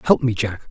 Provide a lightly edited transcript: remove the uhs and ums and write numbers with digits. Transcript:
Help me, Jack.